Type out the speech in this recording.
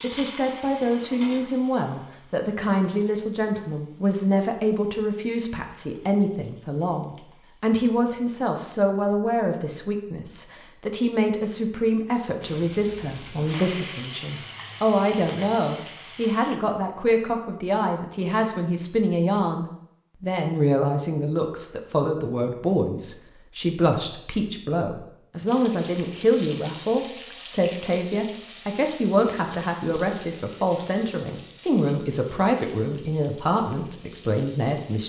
It was said by those who knew him well that the kindly little gentleman was never able to refuse Patsy anything for long, and he was himself so well aware of this weakness that he made a supreme effort to resist her on this occasion. "Oh, I don't know. He hadn't got that queer cock of the eye that he has when he's spinning a yarn." Then, realizing the looks that followed the word boys, she blushed peach blow. "As long as I didn't kill you, Raffle," said Tavia, "I guess we won't have to have you arrested for false entering." "The sitting room is a private room in an apartment," explained Ned mischievously.